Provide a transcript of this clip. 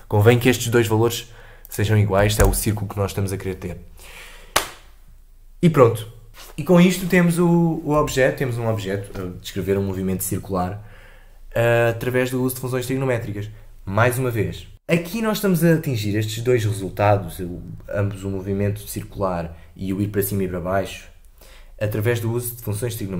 Convém que estes dois valores sejam iguais, se é o círculo que nós estamos a querer ter. E pronto. E com isto temos o objeto, temos um objeto a descrever um movimento circular através do uso de funções trigonométricas. Mais uma vez, aqui nós estamos a atingir estes dois resultados, ambos o movimento circular e o ir para cima e para baixo, através do uso de funções trigonométricas.